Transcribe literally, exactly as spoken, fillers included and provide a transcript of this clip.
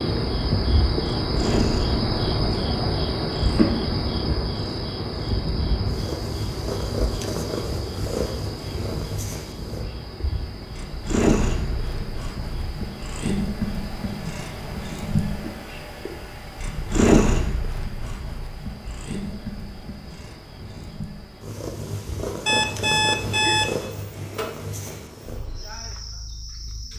(no speech)